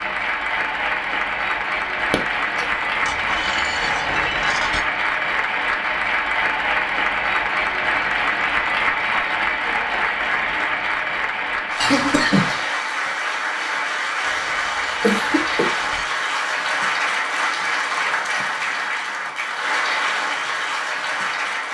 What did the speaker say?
(no speech)